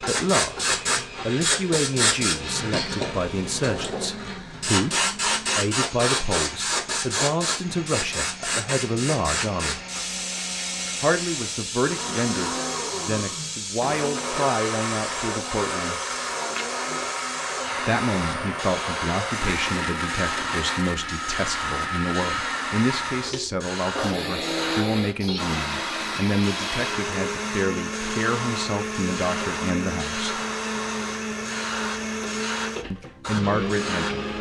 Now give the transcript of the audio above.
At last, a Lithuanian Jew was selected by the insurgents, who, aided by the Poles, advanced into Russia at the head of a large army. Hardly was the verdict rendered, then a wild cry rang out through the courtroom. That moment he felt that the occupation of a detective was the most detestable in the world. When this case is settled, I'll come over, we will make an agreement, and then the detective had to fairly tear himself from the doctor and the house. And Margaret mentioned,